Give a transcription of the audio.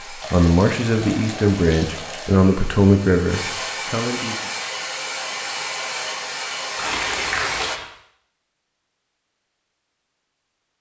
on the marshes of the Eastern Bridge, and on the Potomac River.